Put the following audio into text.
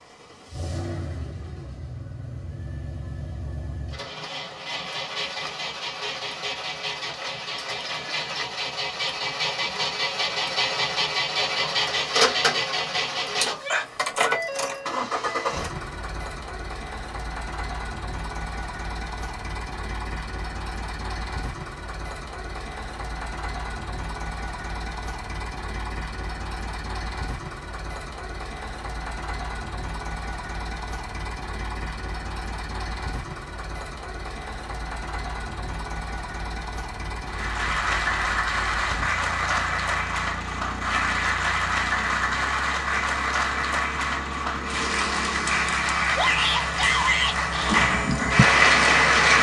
(no speech)